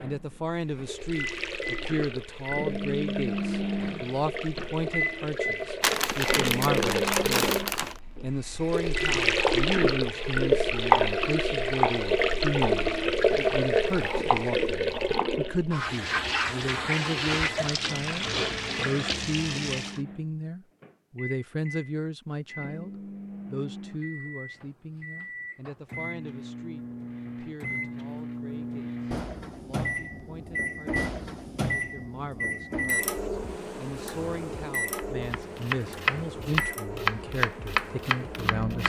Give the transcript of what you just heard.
and at the far end of the street appear the tall gray gates, the lofty pointed arches with their marvelous doors, and the soaring towers nearer than the human sea and places where they were human. It would have hurt to walk there. We could not do that. Were they friends of yours, my child? Those two who are sleeping there? Were they friends of yours, my child? Those two who are sleeping there? And at the far end of the street appear the tall gray gates, lofty pointed arches with their marvelous gardens, and the soaring towers. Man's mist, almost wintry in character, thickened around us